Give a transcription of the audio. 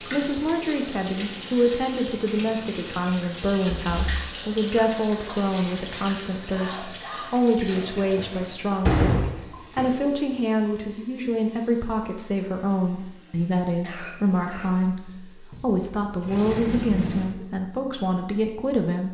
Mrs. Margery Kebby, who attended to the domestic economy of Berwin's house, was a deaf old crone with a constant thirst, only to be assuaged by strong drink, and a filching hand which was usually in every pocket save her own. "That is," remarked Pine, "always thought the world was against him, and folks wanted to get quit of him.